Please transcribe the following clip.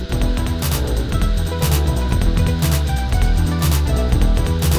(no speech)